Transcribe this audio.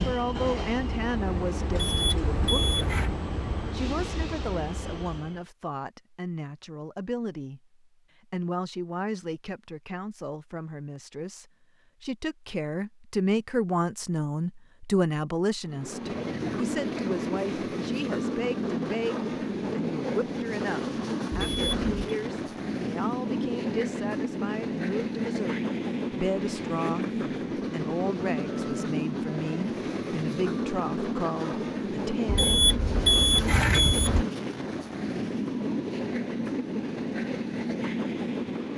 For although Aunt Hannah was destitute of work, she was nevertheless a woman of thought and natural ability. And while she wisely kept her counsel from her mistress, she took care to make her wants known to an abolitionist, who said to his wife, "She has begged and begged, and you whipped her enough." After a few years, they all became dissatisfied and moved to Missouri. A bed of straw and old rags was made for me in a big trough called the Tan.